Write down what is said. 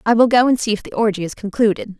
I will go and see if the orgy is concluded.